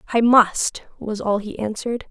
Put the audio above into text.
"I must," was all he answered.